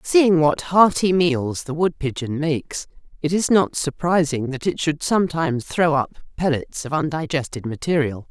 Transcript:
Seeing what hearty meals the wood pigeon makes, it is not surprising that it should sometimes throw up pellets of undigested material.